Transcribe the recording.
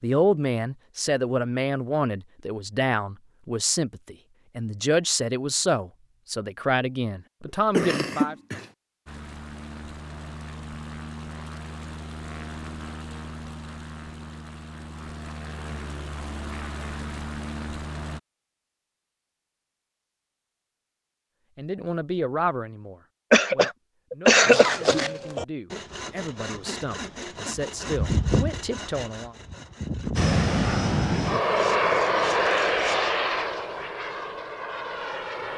The old man said that what a man wanted that was down was sympathy, and the judge said it was so they cried again. But Tom gives him 5... and didn't want to be a robber anymore. Well, nobody had anything to do. Everybody was stumped and sat still. He went tiptoeing along.